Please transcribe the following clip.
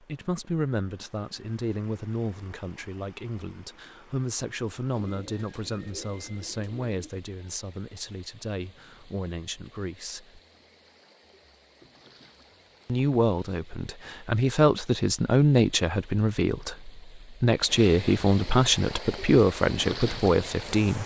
It must be remembered that, in dealing with a northern country like England, homosexual phenomena did not present themselves in the same way as they do in southern Italy today, or in ancient Greece. A new world opened, and he felt that his own nature had been revealed. Next year he formed a passionate but pure friendship with a boy of 15.